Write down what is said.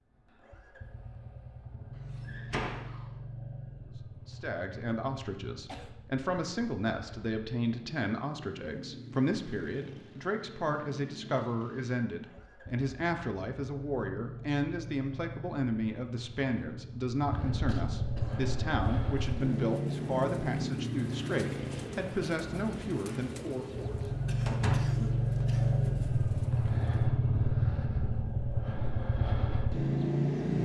Stags and ostriches, and from a single nest they obtained 10 ostrich eggs. From this period, Drake's part as a discoverer is ended, and his afterlife as a warrior and as the implacable enemy of the Spaniards does not concern us. This town, which had been built to bar the passage through the strait, had possessed no fewer than 4 forts.